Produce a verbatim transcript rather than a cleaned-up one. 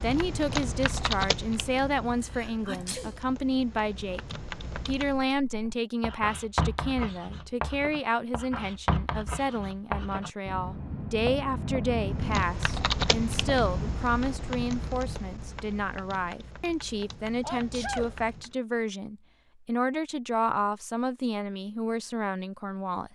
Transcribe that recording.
Then he took his discharge and sailed at once for England, accompanied by Jake, Peter Lambton taking a passage to Canada to carry out his intention of settling at Montreal. Day after day passed, and still the promised reinforcements did not arrive. Commander-in-Chief then attempted to effect a diversion in order to draw off some of the enemy who were surrounding Cornwallis.